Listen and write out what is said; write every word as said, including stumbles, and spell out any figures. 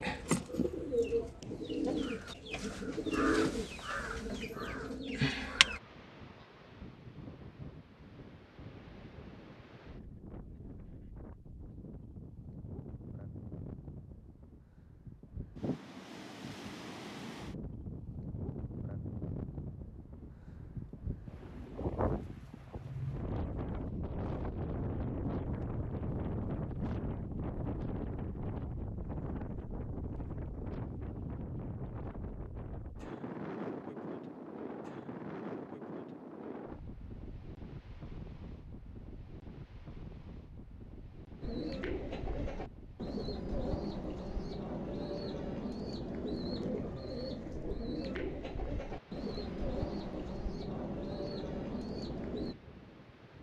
(no speech)